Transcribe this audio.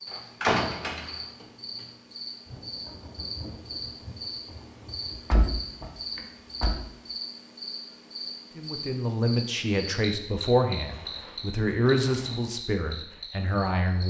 Within the limits she had traced beforehand, with her irresistible spirit and her iron